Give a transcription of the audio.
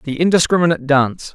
The Indiscriminate Dance.